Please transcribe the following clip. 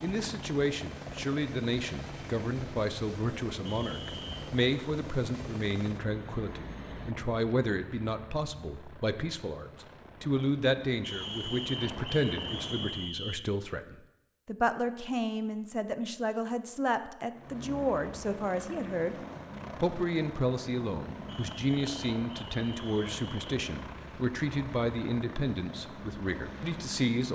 In this situation, surely the nation, governed by so virtuous a monarch, may for the present remain in tranquillity, and try whether it be not possible, by peaceful arts, to elude that danger with which it is pretended its liberties are still threatened. The butler came and said that Miss Schlegel had slept at the George, so far as he had heard. Popery and prelacy alone, whose genius seemed to tend towards superstition, were treated by the Independents with rigor. Ready to seize